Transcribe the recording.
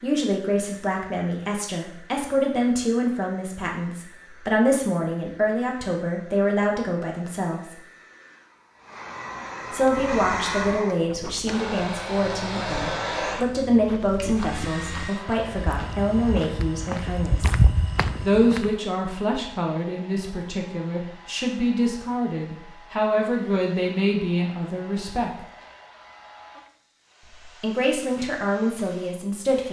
Usually Grace would blackmail me, Esther, escorted them to and from Miss Patten's, but on this morning in early October they were allowed to go by themselves. Sylvia watched the little waves which seemed to dance forward to meet them, looked at the many boats and vessels, and quite forgot Eleanor Mayhew's unkindness. Those which are flesh-colored in this particular should be discarded, however good they may be in other respects. And Grace linked her arm in Sylvia's and stood